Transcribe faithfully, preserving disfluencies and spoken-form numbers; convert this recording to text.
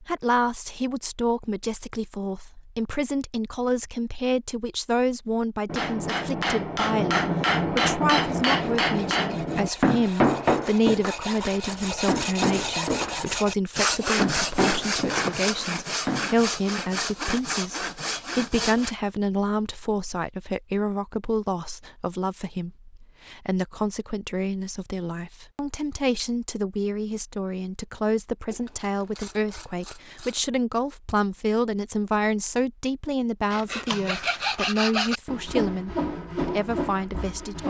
At last he would stalk majestically forth, imprisoned in collars compared to which those worn by Dickens's afflicted Byron were trifles not worth mentioning. As for him, the need of accommodating himself to her nature, which was inflexible in proportion to its negations, held him as with pincers. He had begun to have an alarmed foresight of her irrevocable loss of love for him, and the consequent dreariness of their life. Long temptation to the weary historian to close the present tale with an earthquake which should engulf Plumfield and its environs so deeply in the bowels of the earth that no youthful Schliemann would ever find a vestige